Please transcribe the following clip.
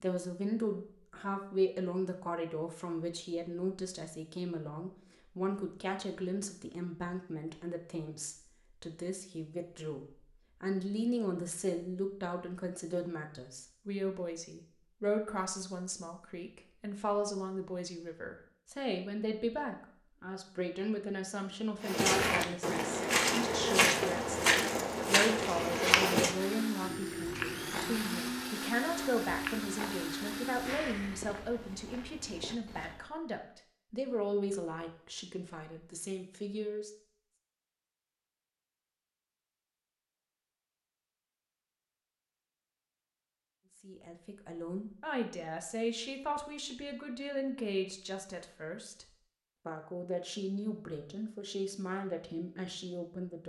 There was a window halfway along the corridor from which he had noticed as he came along. One could catch a glimpse of the embankment and the Thames. To this he withdrew, and leaning on the sill, looked out and considered matters. Rio Boise. Road crosses one small creek and follows along the Boise River. Say, when they'd be back? Asked Brayton with an assumption of entire carelessness. Road followed over the rolling rocky country between him. He cannot go back from his engagement without laying himself open to imputation of bad conduct. They were always alike, she confided, the same figures. See Elphick alone? I dare say she thought we should be a good deal engaged just at first. Paco that she knew Brayton, for she smiled at him as she opened the door.